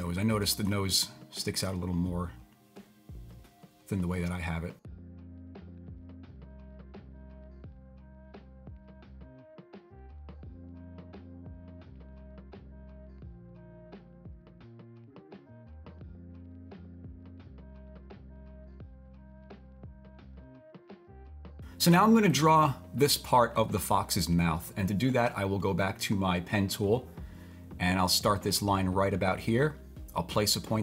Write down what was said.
I noticed the nose sticks out a little more than the way that I have it. So now I'm going to draw this part of the fox's mouth, and to do that I will go back to my pen tool and I'll start this line right about here. I'll place a point